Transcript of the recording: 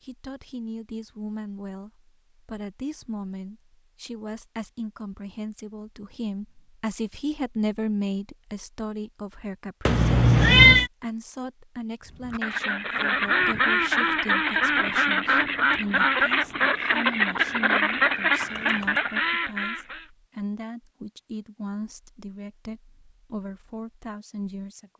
He thought he knew this woman well, but at this moment she was as incomprehensible to him as if he had never made a study of her caprices and sought an explanation for her ever-shifting expressions between the peace of human machinery their soul now occupies and that which it once directed over 4,000 years ago.